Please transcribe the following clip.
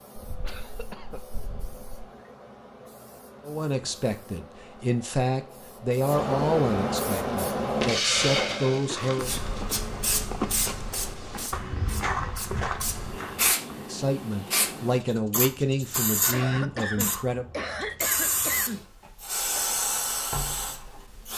Unexpected. In fact, they are all unexpected, except those excitement, like an awakening from a dream of incredible.